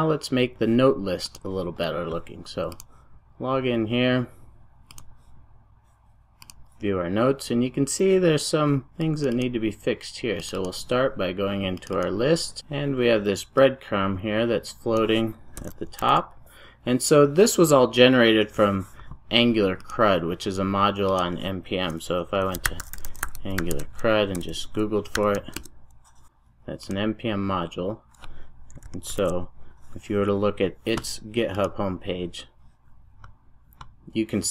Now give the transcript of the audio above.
Now let's make the note list a little better looking. So log in here, view our notes, and you can see there's some things that need to be fixed here. So we'll start by going into our list, and we have this breadcrumb here that's floating at the top. And so this was all generated from Angular CRUD, which is a module on NPM. So if I went to Angular CRUD and just Googled for it, that's an NPM module. And so if you were to look at its GitHub homepage, you can